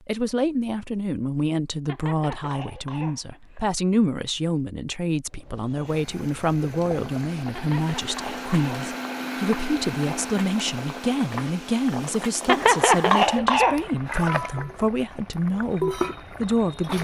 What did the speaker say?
It was late in the afternoon when we entered the broad highway to Windsor, passing numerous yeomen and tradespeople on their way to and from the royal domain of Her Majesty, Queen Elizabeth. He repeated the exclamation again and again, as if his thoughts had suddenly turned his brain. Followed them, for we had to know. The door of the